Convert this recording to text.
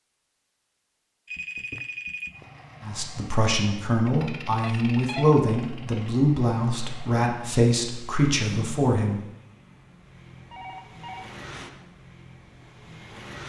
asked the Prussian colonel, eyeing with loathing the blue-bloused, rat-faced creature before him.